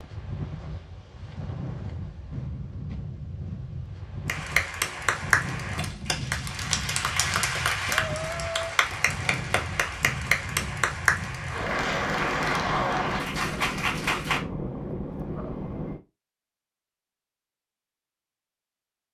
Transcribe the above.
(no speech)